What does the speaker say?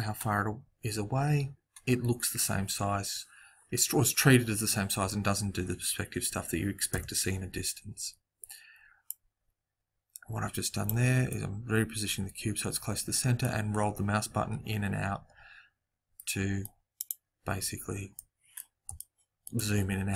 how far it is away. It looks the same size. It was treated as the same size and doesn't do the perspective stuff that you expect to see in a distance. What I've just done there is I'm repositioning the cube so it's close to the center and rolled the mouse button in and out to basically zoom in and out.